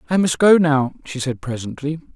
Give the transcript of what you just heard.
"I must go now," she said presently.